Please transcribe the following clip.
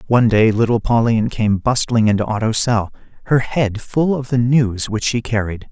One day, little Pauline came bustling into Otto's cell, her head full of the news which she carried.